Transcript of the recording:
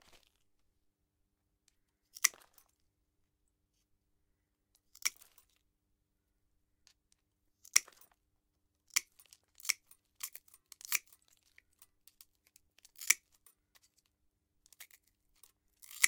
(no speech)